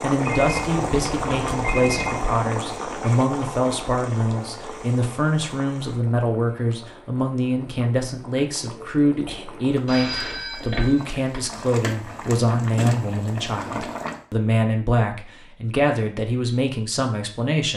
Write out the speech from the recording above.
and in the dusty, biscuit-making place for potters, among the felspar mills, in the furnace rooms of the metal workers, among the incandescent lakes of crude Edomite, the blue canvas clothing was on man, woman, and child. The man in black, and gathered that he was making some explanation.